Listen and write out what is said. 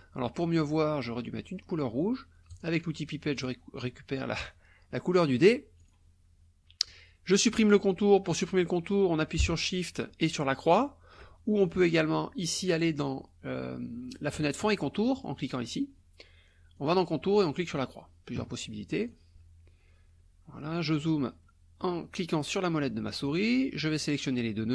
Alors pour mieux voir, j'aurais dû mettre une couleur rouge. Avec l'outil pipette, je récupère la couleur du dé. Je supprime le contour. Pour supprimer le contour, on appuie sur Shift et sur la croix. Ou on peut également ici aller dans la fenêtre fond et contour en cliquant ici. On va dans contour et on clique sur la croix. Plusieurs possibilités. Voilà, je zoome en cliquant sur la molette de ma souris. Je vais sélectionner les deux nœuds.